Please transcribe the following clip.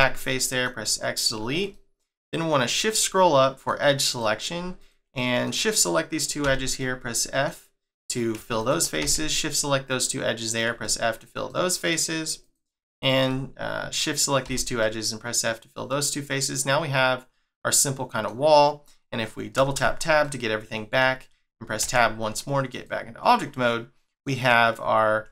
back face there, press X to delete. Then we want to shift scroll up for edge selection and shift select these two edges here, press F to fill those faces, shift select those two edges there, press F to fill those faces, and shift select these two edges and press F to fill those two faces. Now we have our simple kind of wall, and if we double tap tab to get everything back and press tab once more to get back into object mode, we have our